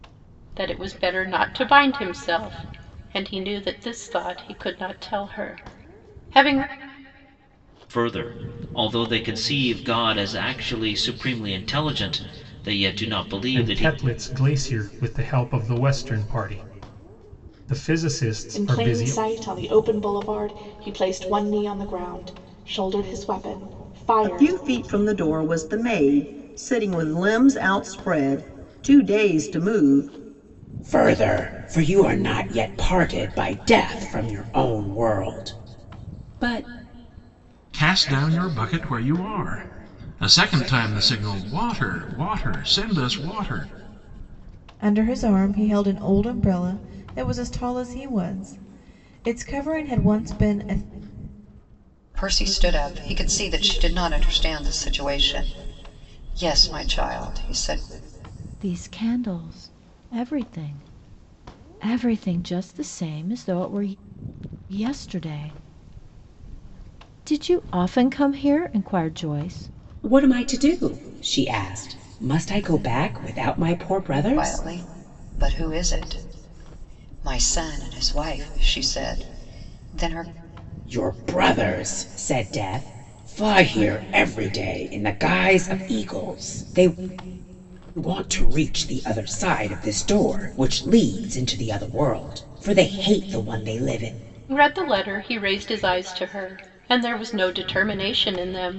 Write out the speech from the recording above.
that it was better not to bind himself, and he knew that this thought he could not tell her. Further, although they conceive God as actually supremely intelligent, they yet do not believe that Teplitz Glacier with the help of the Western Party. The physicists are busy. In plain sight on the open boulevard, he placed one knee on the ground, shouldered his weapon, fired. A few feet from the door was the maid, sitting with limbs outspread, too dazed to move. Further, for you are not yet parted by death from your own world. But... Cast down your bucket where you are. A second time the signal, water, water, send us water. Under his arm he held an old umbrella that was as tall as he was. Its covering had once been Percy stood up. He could see that she did not understand the situation. Yes, my child, he said. These candles... Everything just the same as though it were yesterday. Did you often come here? Inquired Joyce. What am I to do? She asked. Must I go back without my poor brothers? Quietly. But who is it? My son and his wife, she said. Then her... Your brothers, said Death, fly here every day in the guise of eagles. They want to reach the other side of this door, which leads into the other world, for they hate the one they live in. Read the letter, he raised his eyes to her, and there was no determination in them.